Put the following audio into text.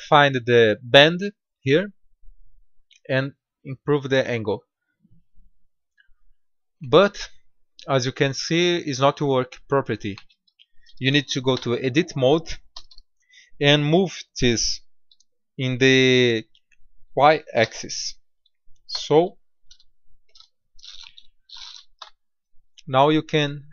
find the bend here and improve the angle. But as you can see, it's not to work properly. You need to go to edit mode and move this in the y-axis. So now you can